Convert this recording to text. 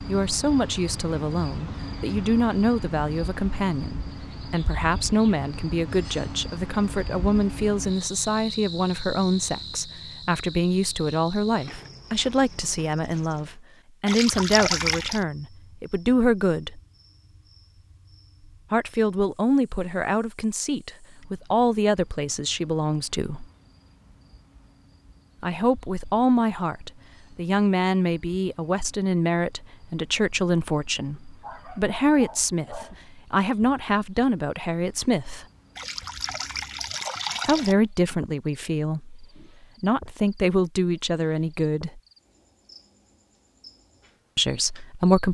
You are so much used to live alone that you do not know the value of a companion, and perhaps no man can be a good judge of the comfort a woman feels in the society of one of her own sex, after being used to it all her life. I should like to see Emma in love, and in some doubt of a return. It would do her good. Hartfield will only put her out of conceit with all the other places she belongs to. I hope with all my heart the young man may be a Weston in merit and a Churchill in fortune. But Harriet Smith, I have not half done about Harriet Smith. How very differently we feel. Not think they will do each other any good. A more